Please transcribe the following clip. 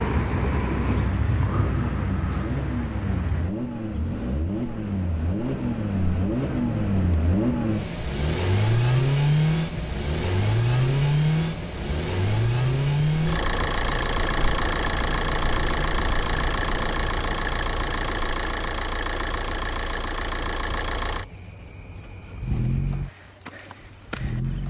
(no speech)